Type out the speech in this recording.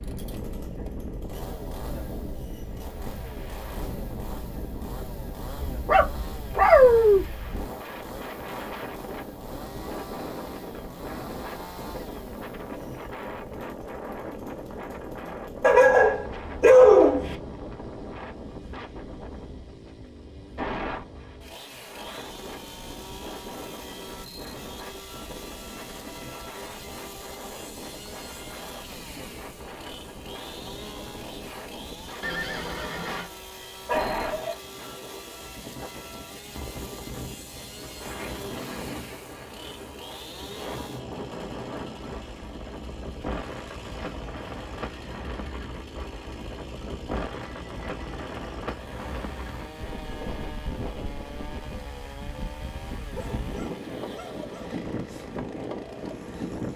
(no speech)